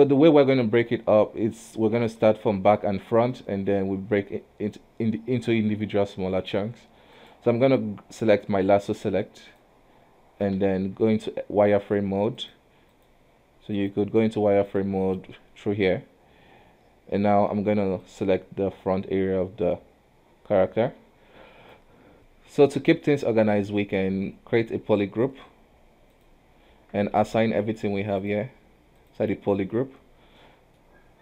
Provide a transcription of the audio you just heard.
So the way we're going to break it up is we're going to start from back and front, and then we break it into individual smaller chunks. So I'm going to select my lasso select and then go into wireframe mode. So you could go into wireframe mode through here, and now I'm going to select the front area of the character. So to keep things organized, we can create a poly group and assign everything we have here inside the poly group.